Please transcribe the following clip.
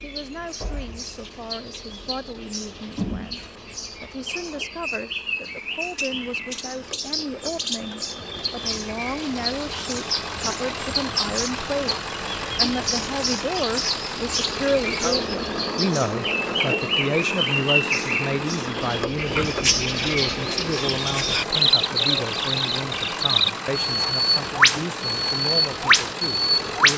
He was now free so far as his bodily movements went, but he soon discovered that the coal bin was without any opening, but a long narrow chute covered with an iron plate, and that the heavy door was securely bolted. We know that the creation of neurosis is made easy by the inability to endure a considerable amount of pent-up libido for any length of time. Patients have something gruesome for normal people too.